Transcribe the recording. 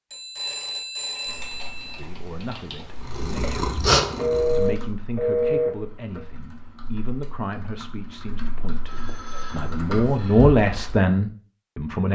or enough of it, nature's will, to make him think her capable of anything, even the crime her speech seems to point to, neither more nor less than from an